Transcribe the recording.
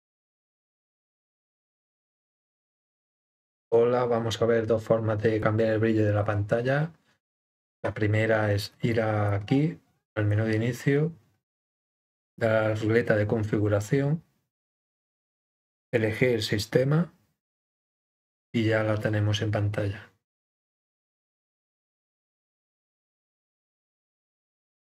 Hola, vamos a ver dos formas de cambiar el brillo de la pantalla. La primera es ir aquí, al menú de inicio, dar a la ruleta de configuración, elegir sistema y ya la tenemos en pantalla.